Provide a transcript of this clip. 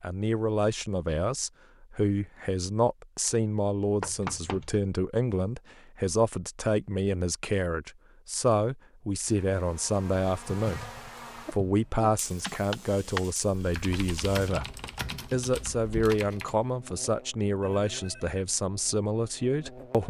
a near relation of ours, who has not seen my lord since his return to England, has offered to take me in his carriage. So we set out on Sunday afternoon, for we parsons can't go till the Sunday duty is over. Is it so very uncommon for such near relations to have some similitude? Oh,